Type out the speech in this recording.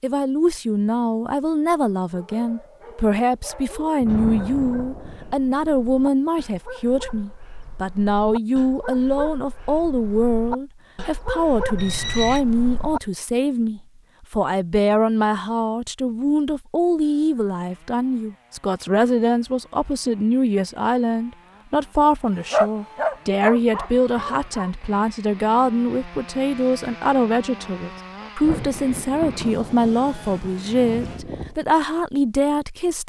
If I lose you now, I will never love again. Perhaps before I knew you, another woman might have cured me. But now you, alone of all the world, have power to destroy me or to save me. For I bear on my heart the wound of all the evil I have done you. Scott's residence was opposite New Year's Island, not far from the shore. There he had built a hut and planted a garden with potatoes and other vegetables. Proved the sincerity of my love for Brigitte, that I hardly dared kiss